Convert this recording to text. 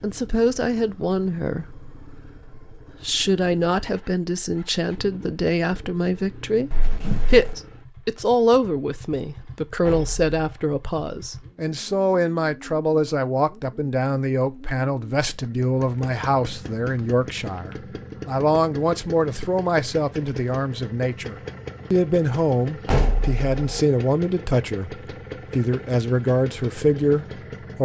And suppose I had won her, should I not have been disenchanted the day after my victory? It's all over with me, the colonel said after a pause. And so in my trouble, as I walked up and down the oak-panelled vestibule of my house there in Yorkshire, I longed once more to throw myself into the arms of nature. He had been home. He hadn't seen a woman to touch her, either as regards her figure